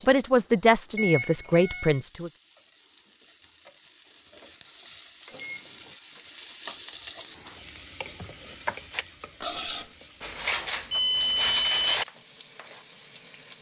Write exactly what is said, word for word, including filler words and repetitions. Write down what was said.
But it was the destiny of this great prince to...